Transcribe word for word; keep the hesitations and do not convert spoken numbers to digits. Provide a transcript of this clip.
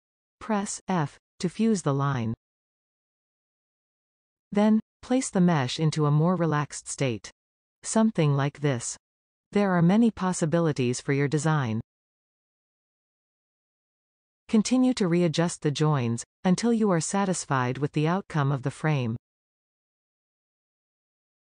Press F to fuse the line. Then, place the mesh into a more relaxed state. Something like this. There are many possibilities for your design. Continue to readjust the joins, until you are satisfied with the outcome of the frame.